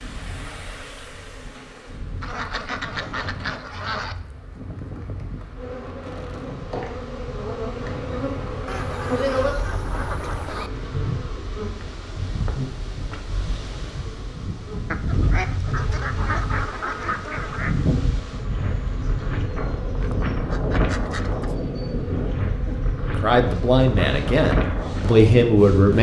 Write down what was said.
Cried the blind man again. Only him would remain.